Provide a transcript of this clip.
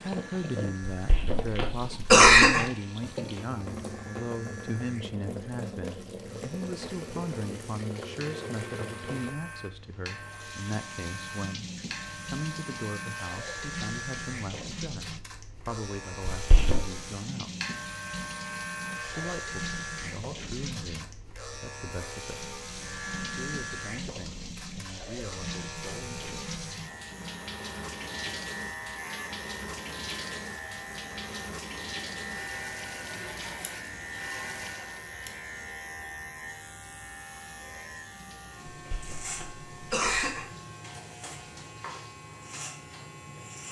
had occurred to him that the very possible young lady might be behind, although to him she never had been, and he was still pondering upon the surest method of obtaining access to her in that case when, coming to the door of the house, he found it had been left ajar, probably by the last time he had gone out. Delightful, and all true and real. That's the best of it. True as the bank thing, and real as it is full and true.